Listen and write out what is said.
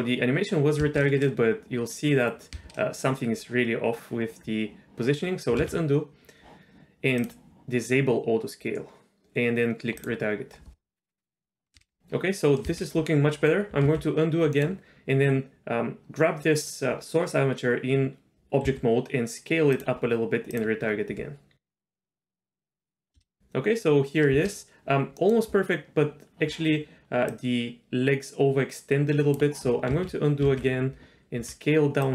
The animation was retargeted, but you'll see that something is really off with the positioning. So let's undo and disable auto scale and then click retarget. Okay, so this is looking much better. I'm going to undo again and then grab this source armature in object mode and scale it up a little bit and retarget again. Okay, so here it is. Almost perfect, but actually the legs overextend a little bit. So I'm going to undo again and scale down